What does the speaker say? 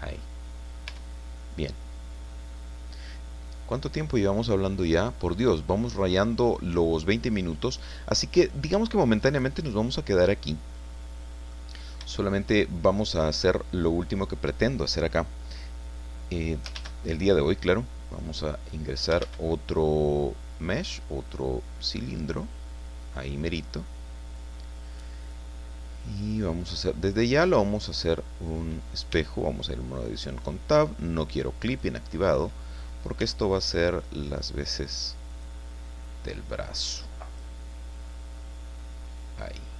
Ahí. Bien. ¿Cuánto tiempo llevamos hablando ya? Por Dios, vamos rayando los 20 minutos. Así que digamos que momentáneamente nos vamos a quedar aquí. Solamente vamos a hacer lo último que pretendo hacer acá. El día de hoy, claro. Vamos a ingresar otro mesh, otro cilindro. Ahí merito. Y vamos a hacer, desde ya lo vamos a hacer un espejo. Vamos a ir a modo de edición con tab. No quiero clip inactivado, porque esto va a ser las veces del brazo. Ahí.